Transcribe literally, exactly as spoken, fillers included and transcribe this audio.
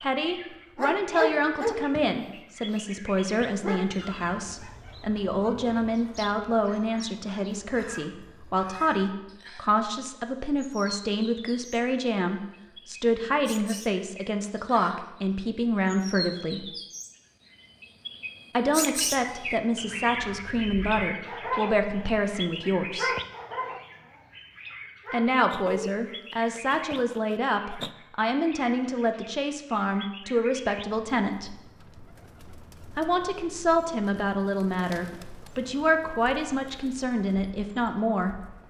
"Hetty, run and tell your uncle to come in," said Missus Poyser as they entered the house, and the old gentleman bowed low in answer to Hetty's curtsy, while Totty, conscious of a pinafore stained with gooseberry jam, stood hiding her face against the clock and peeping round furtively. "I don't expect that Missus Satchel's cream and butter will bear comparison with yours." "And now, Poyser, as Satchel is laid up, I am intending to let the Chase farm to a respectable tenant. I want to consult him about a little matter, but you are quite as much concerned in it, if not more,